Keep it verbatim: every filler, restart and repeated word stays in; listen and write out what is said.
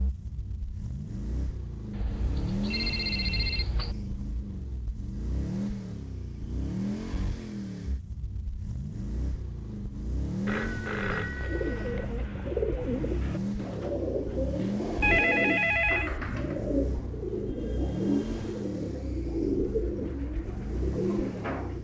(no speech)